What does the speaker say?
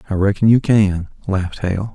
"I reckon you can," laughed Hale.